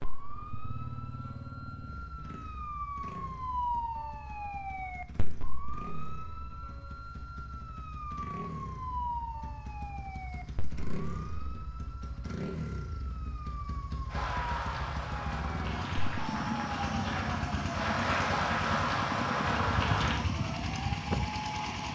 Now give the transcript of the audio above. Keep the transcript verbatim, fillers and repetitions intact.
(no speech)